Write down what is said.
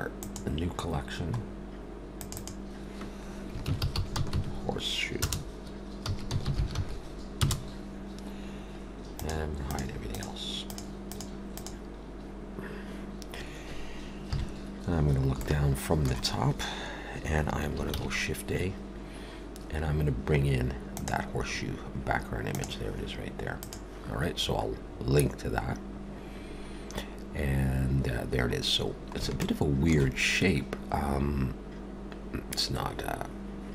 a new collection. Horseshoe. And hide everything else. I'm going to look down from the top, and I'm going to go Shift A, and I'm going to bring in that horseshoe background image. There it is right there. All right, so I'll link to that, and there it is. So it's a bit of a weird shape. It's not